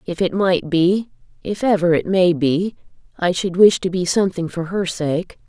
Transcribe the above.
If it might be, if ever it may be, I should wish to be something for her sake.